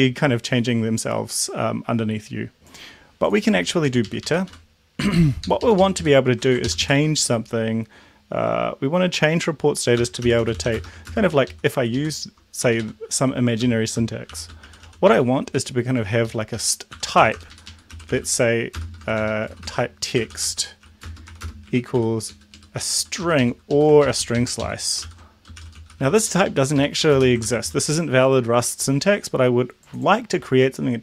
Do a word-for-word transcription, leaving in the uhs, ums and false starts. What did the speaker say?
kind of changing themselves um, underneath you. But we can actually do better. What we want to be able to do is change something. Uh, we want to change report status to be able to take, kind of like if I use, say, some imaginary syntax. What I want is to be kind of have like a type, let's say uh, type text equals a string or a string slice. Now this type doesn't actually exist. This isn't valid Rust syntax, but I would like to create something that